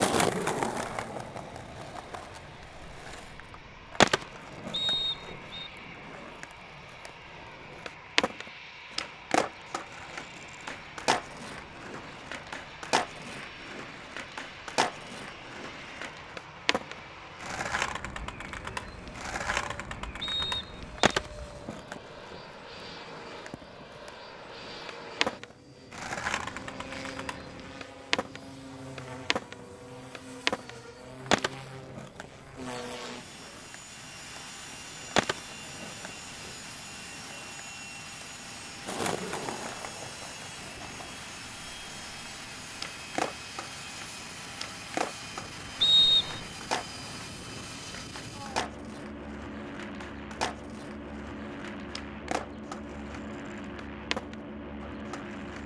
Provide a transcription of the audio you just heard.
(no speech)